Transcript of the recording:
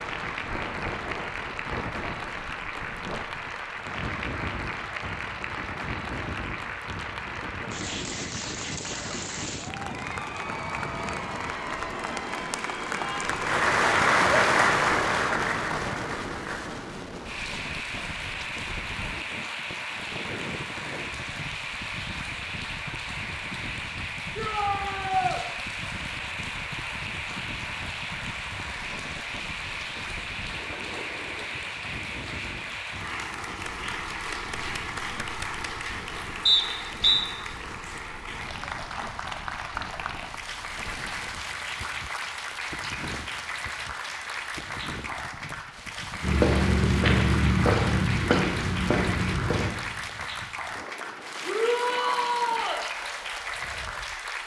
(no speech)